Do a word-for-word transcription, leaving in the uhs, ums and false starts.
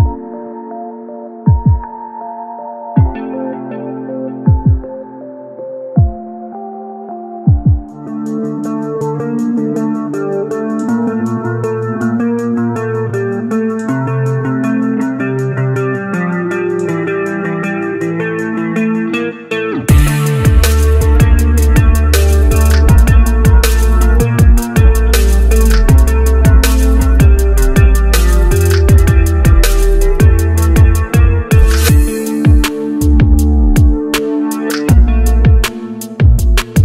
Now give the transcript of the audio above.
(no speech)